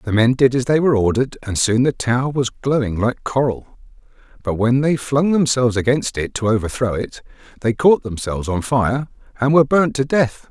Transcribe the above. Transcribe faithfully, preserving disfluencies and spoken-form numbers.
The men did as they were ordered, and soon the tower was glowing like coral. But when they flung themselves against it to overthrow it, they caught themselves on fire and were burnt to death.